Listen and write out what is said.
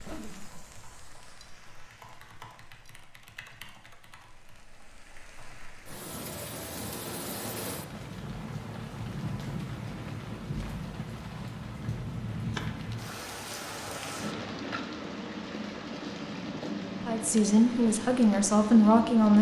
Susan, who was hugging herself and rocking on the